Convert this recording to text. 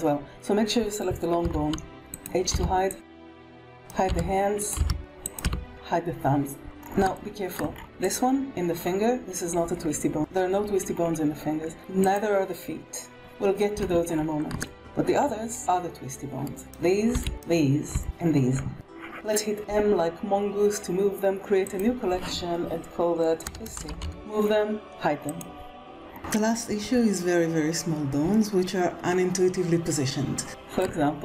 well. So make sure you select the long bone. H to hide. Hide the hands. Hide the thumbs. Now be careful. This one in the finger, this is not a twisty bone. There are no twisty bones in the fingers. Neither are the feet. We'll get to those in a moment. But the others are the twisty bones. These, and these. Let's hit M like mongoose to move them, create a new collection and call that twisty. Move them, hide them. The last issue is very, very small bones which are unintuitively positioned. For example,